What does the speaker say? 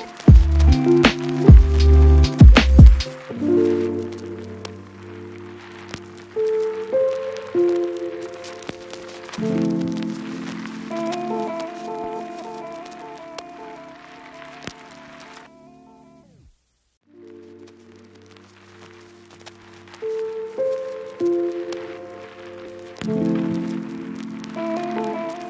(no speech)